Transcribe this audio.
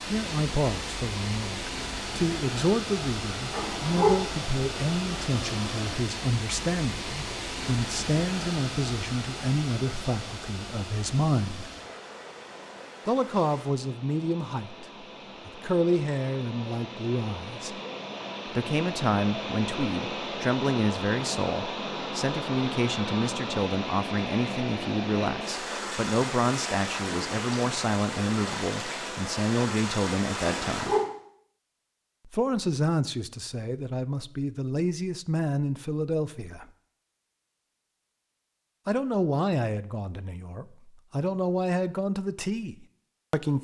Here I pause for a moment to exhort the reader never to pay any attention to his understanding when it stands in opposition to any other faculty of his mind. Dólokhov was of medium height, with curly hair and light blue eyes. There came a time when Tweed, trembling in his very soul, sent a communication to Mr. Tilden offering anything if he would relax, but no bronze statue was ever more silent and immovable than Samuel J. Tilden at that time. Florence's aunts used to say that I must be the laziest man in Philadelphia. I don't know why I had gone to New York. I don't know why I had gone to the T. Checking